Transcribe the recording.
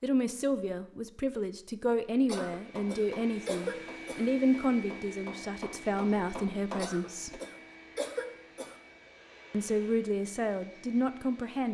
Little Miss Sylvia was privileged to go anywhere and do anything, and even convictism shut its foul mouth in her presence. And so rudely assailed, did not comprehend